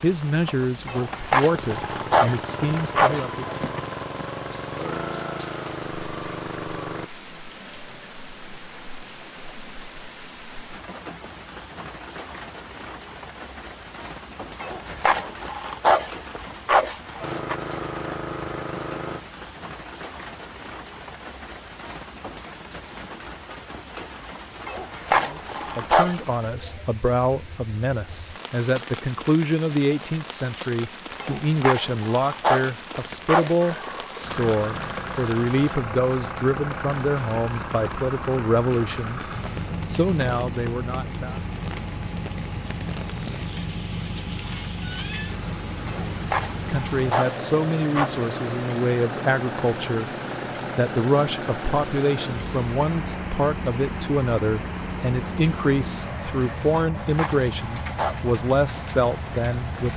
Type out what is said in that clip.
His measures were thwarted and his schemes corrupted. Turned on us a brow of menace, as at the conclusion of the 18th century the English unlocked their hospitable store for the relief of those driven from their homes by political revolution, so now they were not bound. The country had so many resources in the way of agriculture that the rush of population from one part of it to another and its increase through foreign immigration was less felt than with